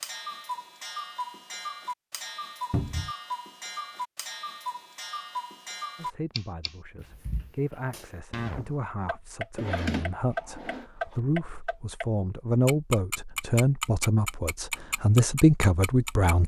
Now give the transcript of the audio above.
Hidden by the bushes, gave access into a half-subterranean hut. The roof was formed of an old boat turned bottom upwards, and this had been covered with brown